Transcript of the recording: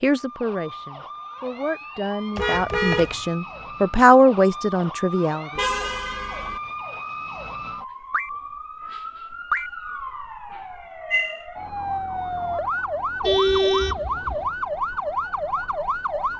Here's a peroration. For work done without conviction, for power wasted on triviality.